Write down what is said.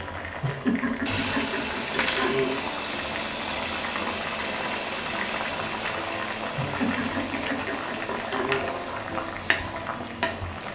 (no speech)